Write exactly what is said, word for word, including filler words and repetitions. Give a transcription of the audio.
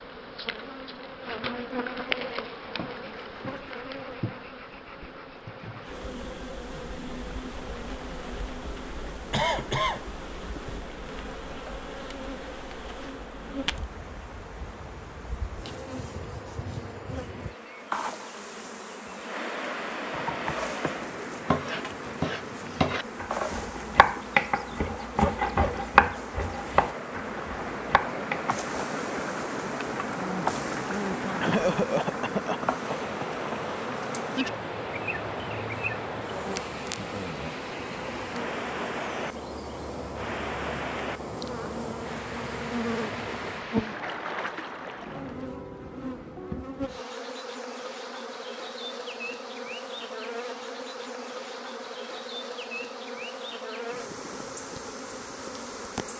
(no speech)